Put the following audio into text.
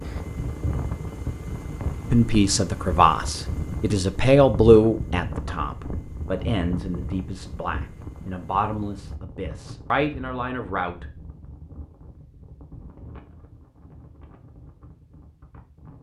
open piece of the crevasse. It is a pale blue at the top, but ends in the deepest black, in a bottomless abyss, right in our line of route.